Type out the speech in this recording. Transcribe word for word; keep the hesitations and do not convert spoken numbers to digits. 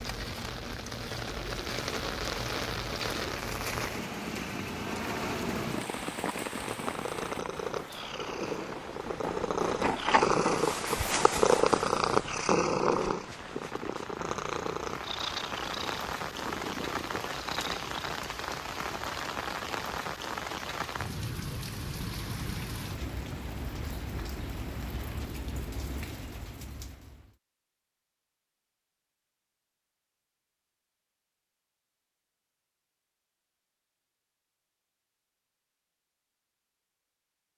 (no speech)